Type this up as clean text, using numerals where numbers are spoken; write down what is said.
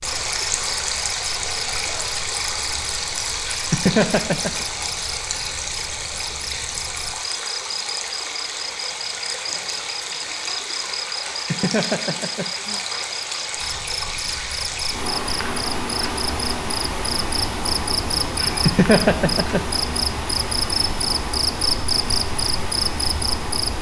(no speech)